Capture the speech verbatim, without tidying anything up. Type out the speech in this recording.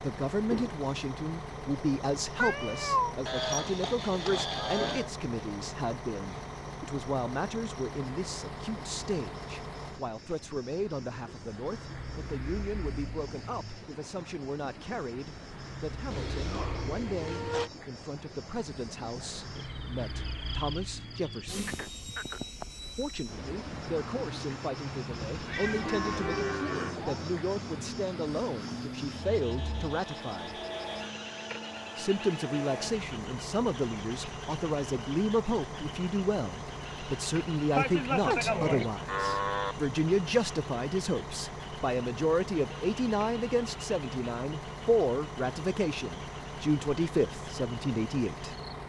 The government at Washington will be as helpless as the Continental Congress and its committees had been. It was while matters were in this acute stage, while threats were made on behalf of the North that the Union would be broken up if Assumption were not carried, that Hamilton, one day, in front of the President's house, met Thomas Jefferson. Fortunately, their course in fighting for delay only tended to make it clear that New York would stand alone if she failed to ratify. Symptoms of relaxation in some of the leaders authorize a gleam of hope if you do well, but certainly I think not otherwise. Virginia justified his hopes by a majority of eighty-nine against seventy-nine for ratification, June twenty-fifth, seventeen eighty-eight.